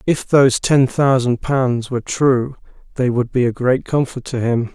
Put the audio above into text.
If those £10,000 were true, they would be a great comfort to him.